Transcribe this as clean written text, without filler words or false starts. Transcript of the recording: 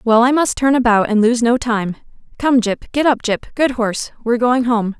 Well, I must turn about and lose no time. Come, Jip, get up, Jip, good horse, we're going home.